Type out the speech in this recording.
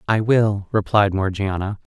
"I will," replied Morgiana.